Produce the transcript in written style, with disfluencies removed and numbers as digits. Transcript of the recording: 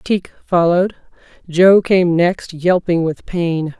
Teek followed. Joe came next, yelping with pain.